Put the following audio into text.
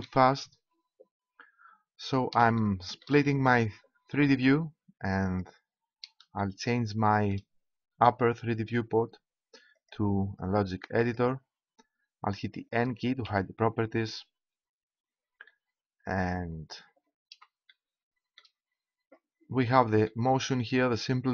fast. So I'm splitting my 3D view, and I'll change my upper 3D viewport to a logic editor. I'll hit the N key to hide the properties, and we have the motion here, the simple